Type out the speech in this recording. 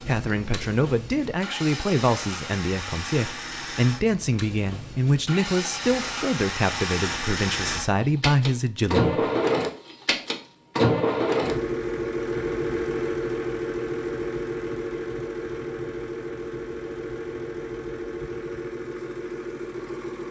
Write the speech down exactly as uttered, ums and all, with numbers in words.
Catherine Petronova did actually play valses and the Concierge, and dancing began, in which Nicholas still further captivated the provincial society by his agility.